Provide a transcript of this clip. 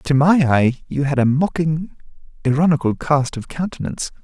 To my eye you had a mocking, ironical cast of countenance.